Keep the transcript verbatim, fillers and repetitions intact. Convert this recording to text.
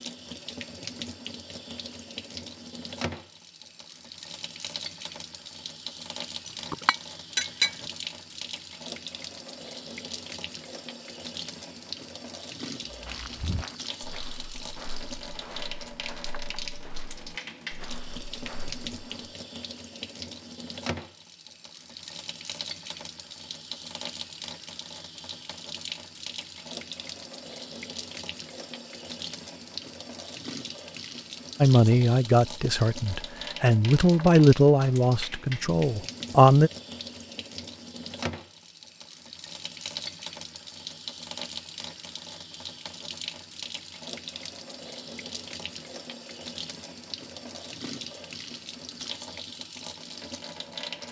My money I got disheartened, and little by little I lost control. On the